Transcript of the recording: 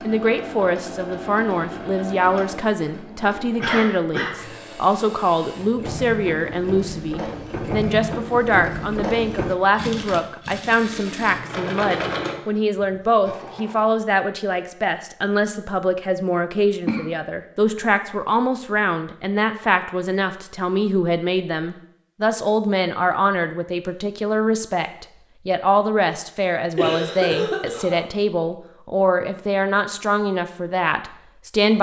In the great forests of the far north lives Yowler's cousin, Tufty the Canada Lynx, also called Loup Cervier and Lucivee. Then just before dark, on the bank of the Laughing Brook, I found some tracks in the mud. When he has learned both, he follows that which he likes best, unless the public has more occasion for the other. Those tracks were almost round, and that fact was enough to tell me who had made them. Thus old men are honored with a particular respect, yet all the rest fare as well as they that sit at table, or, if they are not strong enough for that, stand by